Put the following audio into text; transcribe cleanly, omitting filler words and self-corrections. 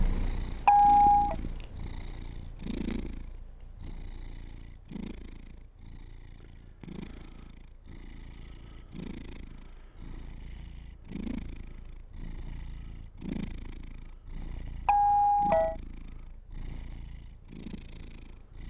(no speech)